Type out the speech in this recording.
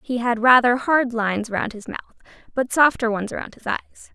He had rather hard lines around his mouth, but softer ones around his eyes.